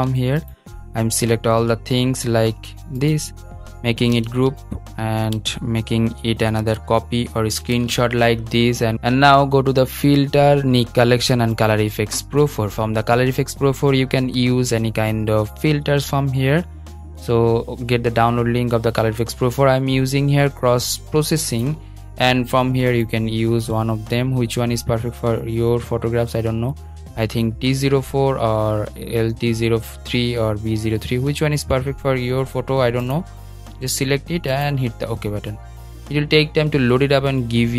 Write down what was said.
From here I'm select all the things like this, making it group and making it another copy or screenshot like this, and now go to the filter, Nik collection and color effects Pro 4. From the color effects Pro 4 you can use any kind of filters from here. So get the download link of the color effects Pro 4. I'm using here cross processing, and from here you can use one of them. Which one is perfect for your photographs, I don't know. I think T04 or LT03 or B03, which one is perfect for your photo, I don't know. Just select it and hit the OK button. It will take time to load it up and give you